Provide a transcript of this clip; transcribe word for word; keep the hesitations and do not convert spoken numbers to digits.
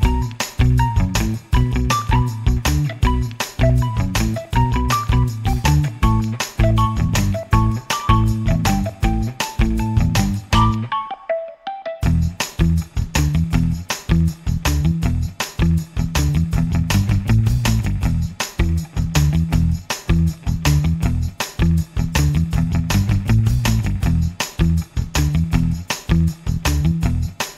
(no speech)